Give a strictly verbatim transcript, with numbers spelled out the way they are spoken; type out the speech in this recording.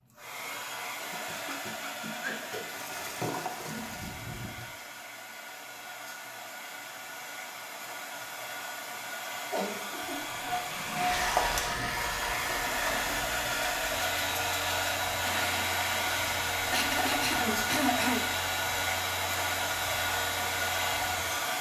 (no speech)